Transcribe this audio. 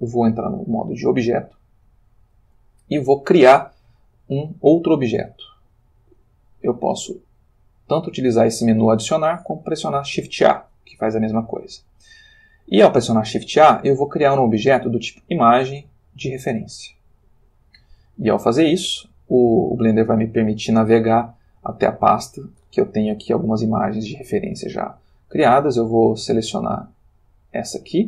eu vou entrar no modo de objeto e vou criar um outro objeto. Eu posso tanto utilizar esse menu adicionar, como pressionar Shift A, que faz a mesma coisa. E ao pressionar Shift A, eu vou criar um objeto do tipo imagem de referência. E ao fazer isso, o Blender vai me permitir navegar até a pasta, que eu tenho aqui algumas imagens de referência já criadas. Eu vou selecionar essa aqui